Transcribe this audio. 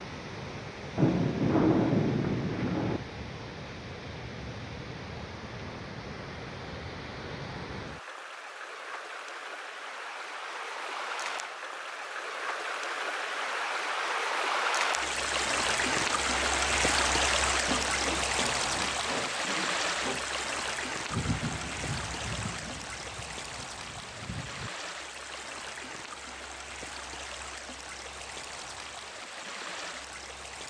(no speech)